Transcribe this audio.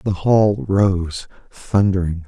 The hall rose, thundering.